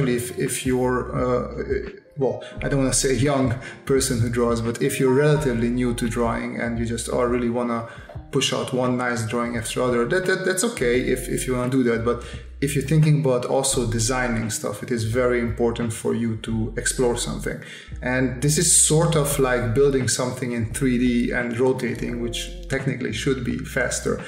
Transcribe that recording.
if you're well, I don't want to say young person who draws, but if you're relatively new to drawing and you just really want to push out one nice drawing after other, that's okay if you want to do that. But if you're thinking about also designing stuff, it is very important for you to explore something. And this is sort of like building something in 3D and rotating, which technically should be faster.